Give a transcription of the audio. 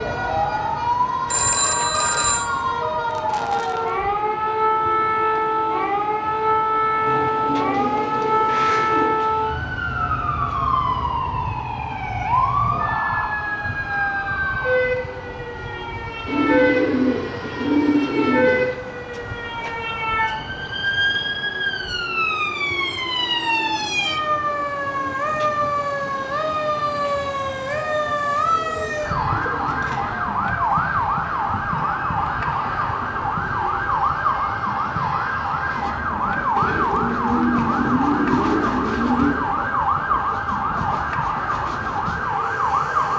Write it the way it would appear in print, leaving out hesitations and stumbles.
(no speech)